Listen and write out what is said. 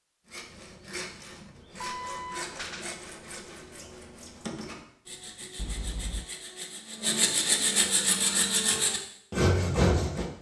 (no speech)